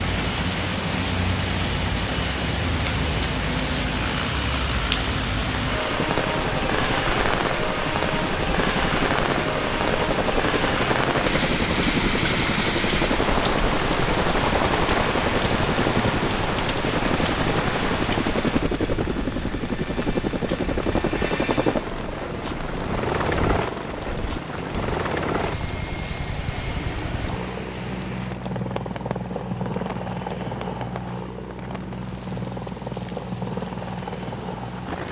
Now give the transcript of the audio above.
(no speech)